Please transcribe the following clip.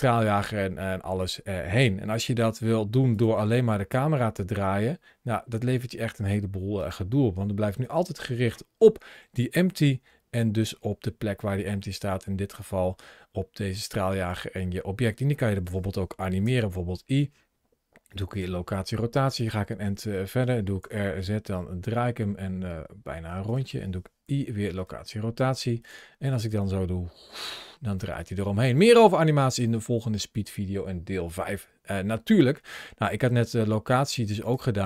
straaljager en alles heen. En als je dat wil doen door alleen maar de camera te draaien, nou, dat levert je echt een heleboel gedoe op. Want het blijft nu altijd gericht op die empty en dus op de plek waar die empty staat. In dit geval op deze straaljager en je object. En die kan je er bijvoorbeeld ook animeren. Bijvoorbeeld I. Doe ik hier locatie rotatie, ga ik een end verder. Doe ik RZ, dan draai ik hem en bijna een rondje. En doe ik I, weer locatie rotatie. En als ik dan zo doe, dan draait hij eromheen. Meer over animatie in de volgende speed video en deel 5 natuurlijk. Nou, ik had net locatie dus ook gedaan.